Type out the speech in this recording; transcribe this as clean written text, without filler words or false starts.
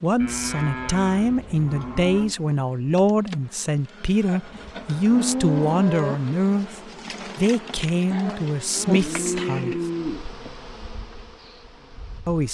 Once on a time, in the days when our Lord and St. Peter used to wander on earth, they came to a smith's house. So he